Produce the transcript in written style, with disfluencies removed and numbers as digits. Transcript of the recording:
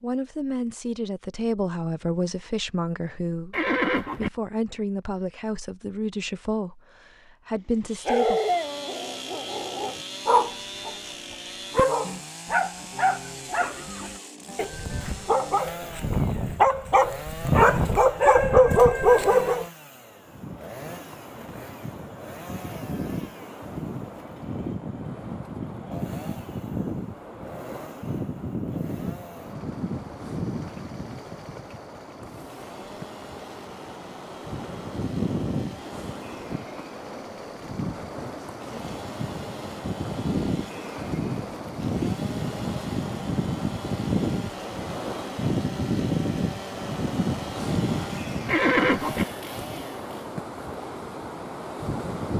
One of the men seated at the table, however, was a fishmonger who, before entering the public house of the Rue de Chaffaut, had been to stable.